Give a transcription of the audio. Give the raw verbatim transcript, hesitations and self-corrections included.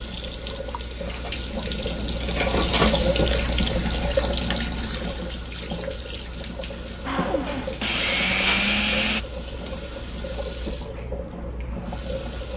(no speech)